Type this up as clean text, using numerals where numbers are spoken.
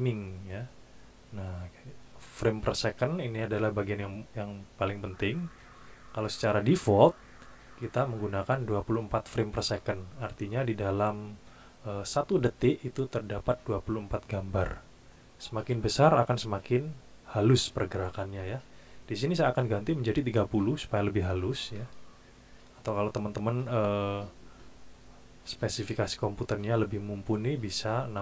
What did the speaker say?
ya. Nah, frame per second ini adalah bagian yang paling penting. Kalau secara default kita menggunakan 24 frame per second. Artinya di dalam 1 detik itu terdapat 24 gambar. Semakin besar akan semakin halus pergerakannya ya. Di sini saya akan ganti menjadi 30 supaya lebih halus ya. Atau kalau teman-teman spesifikasi komputernya lebih mumpuni bisa